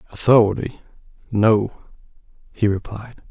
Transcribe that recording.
"Authority? No," he replied.